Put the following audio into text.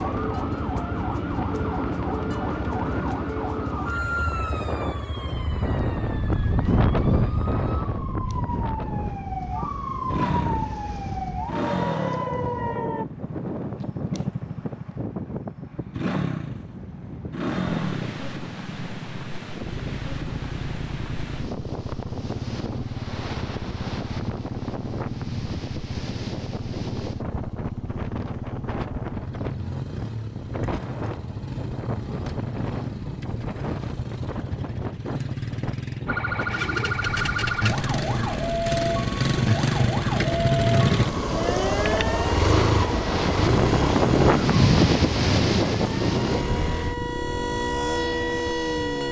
(no speech)